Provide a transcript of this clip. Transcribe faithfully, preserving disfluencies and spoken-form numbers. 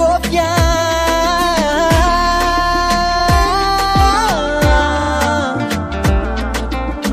(no speech)